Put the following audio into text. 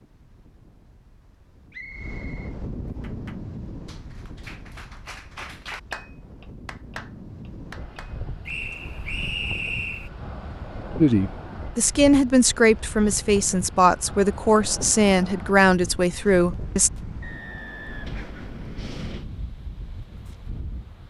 The skin had been scraped from his face in spots where the coarse sand had ground its way through.